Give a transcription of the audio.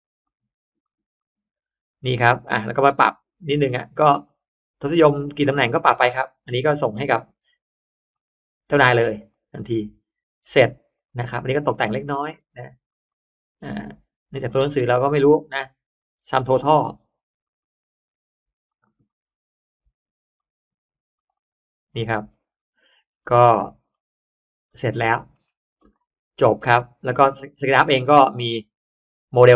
นี่ครับแล้วก็มาปรับนิดนึงก็ทศนิยมกี่ตำแหน่งก็ปรับไปครับอันนี้ก็ส่งให้กับเจ้านายเลยทันทีเสร็จนะครับอันนี้ก็ตกแต่งเล็กน้อยนะในจากตัวหนังสือเราก็ไม่รู้นะ sum total นี่ครับก็เสร็จแล้วจบครับแล้วก็ SketchUp เองก็มีโมเดล